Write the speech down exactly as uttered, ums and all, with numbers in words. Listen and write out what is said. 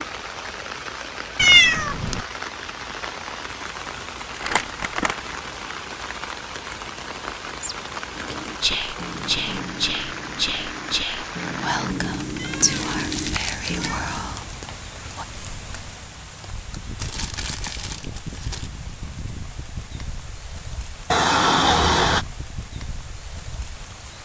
J, J, J, J, J. Welcome to our fairy world.